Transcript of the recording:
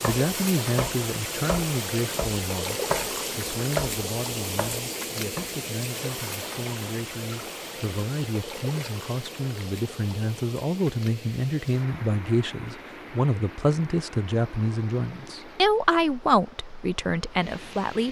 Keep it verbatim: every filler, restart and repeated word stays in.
The Japanese dancers are charmingly graceful and modest. The swaying of the body and movement, the artistic management of the flowing draperies, the variety of themes and costumes of the different dances all go to making entertainment by geishas one of the pleasantest of Japanese enjoyments. No, I won't, returned Enna flatly.